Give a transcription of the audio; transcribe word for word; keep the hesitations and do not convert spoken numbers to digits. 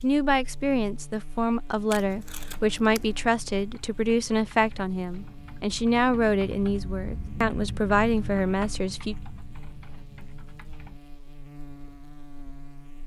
knew by experience the form of letter which might be trusted to produce an effect on him, and she now wrote it in these words. The Count was providing for her master's future